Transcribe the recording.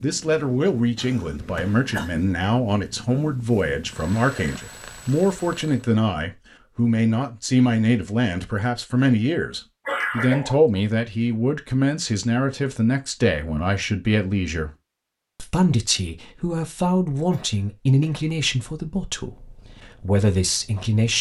This letter will reach England by a merchantman now on its homeward voyage from Archangel, more fortunate than I, who may not see my native land perhaps for many years. He then told me that he would commence his narrative the next day when I should be at leisure. Bandits who are found wanting in an inclination for the bottle. Whether this inclination